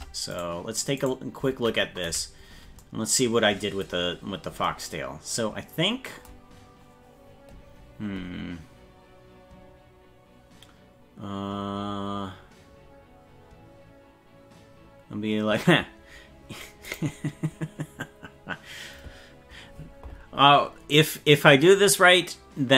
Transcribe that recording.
So let's take a quick look at this. And let's see what I did with the foxtail. So I think... I'll be like, if I do this right, then